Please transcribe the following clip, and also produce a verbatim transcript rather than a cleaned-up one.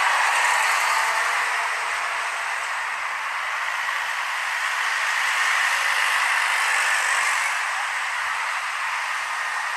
(no speech)